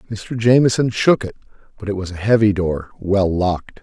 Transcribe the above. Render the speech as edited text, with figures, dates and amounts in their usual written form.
Mr. Jameson shook it, but it was a heavy door, well locked.